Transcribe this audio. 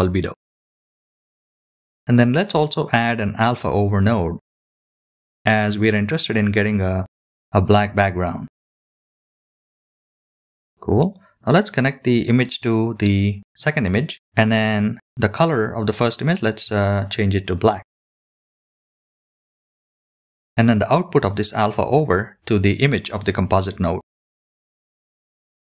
albedo. And then let's also add an alpha over node, as we are interested in getting a black background. Cool. Now let's connect the image to the second image, and then the color of the first image, let's change it to black. And then the output of this alpha over to the image of the composite node.